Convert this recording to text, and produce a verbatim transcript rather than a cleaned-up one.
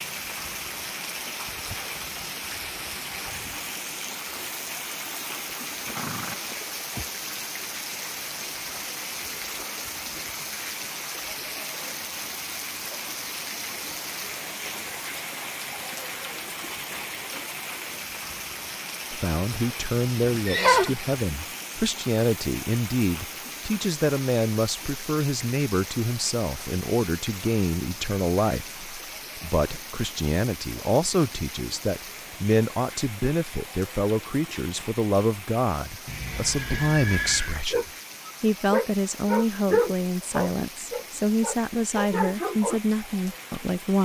Found who turn their looks to heaven. Christianity, indeed, teaches that a man must prefer his neighbor to himself in order to gain eternal life. But Christianity also teaches that men ought to benefit their fellow creatures for the love of God, a sublime expression. He felt that his only hope lay in silence, so he sat beside her and said nothing, like one